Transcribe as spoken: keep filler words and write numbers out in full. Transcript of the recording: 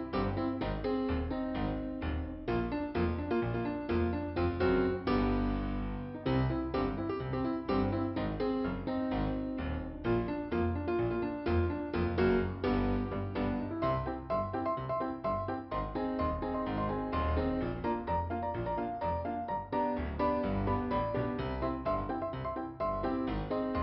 (no speech)